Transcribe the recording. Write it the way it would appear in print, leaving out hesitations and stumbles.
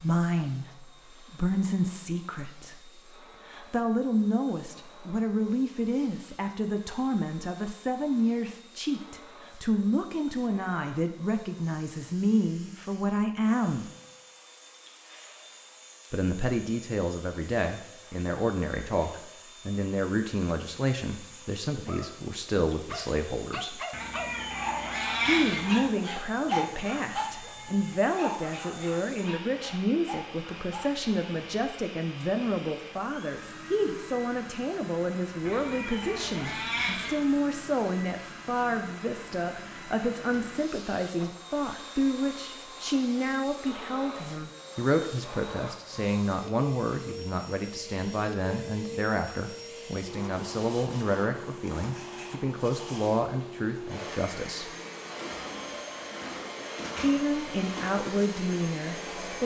Mine burns in secret. Thou little knowest what a relief it is, after the torment of a 7 years' cheat, to look into an eye that recognizes me for what I am. But in the petty details of every day, in their ordinary talk, and in their routine legislation, their sympathies were still with the slaveholders. He is moving proudly past, enveloped as it were in the rich music with the procession of majestic and venerable fathers. He, so unattainable in his worldly position, and still more so in that far vista of his unsympathizing thought through which she now beheld him. He wrote his protest, saying not one word he was not ready to stand by then and thereafter, wasting not a syllable in rhetoric or feeling, keeping close to law and truth and justice. Even in outward demeanor,